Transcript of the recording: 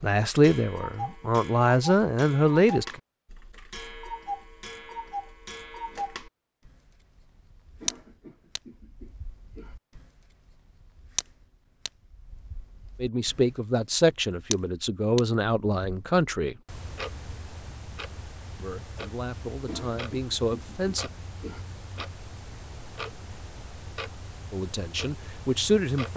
Lastly, there were Aunt Liza and her latest. Made me speak of that section a few minutes ago as an outlying country. And laughed all the time, being so offensive. Attention, which suited him